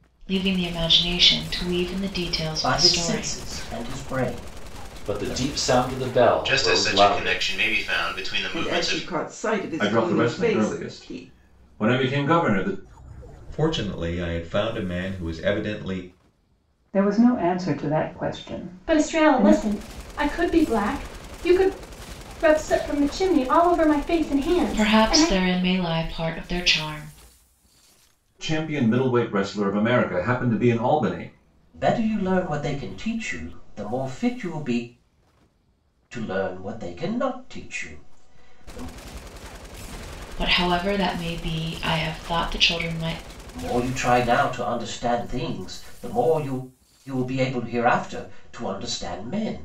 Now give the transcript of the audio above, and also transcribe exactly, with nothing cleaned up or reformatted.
leaving the imagination to weave in the details of the story. His senses and his brain. But the deep sound of the bell Just as such louder. a connection may be found between the he movements of... caught sight of his I dropped the rest of my earliest. He... When I became governor, the... Fortunately, I had found a man who was evidently... There was no answer to that question. But Estrella, listen. I could be black. You could rub soot from the chimney all over my face and hands. Perhaps and therein I... may lie part of their charm. Champion middleweight wrestler of America happened to be in Albany. The better you learn what they can teach you, the more fit you will be to learn what they cannot teach you. But however that may be, I have thought the children might... The more you try now to understand things, the more you, you will be able hereafter to understand men.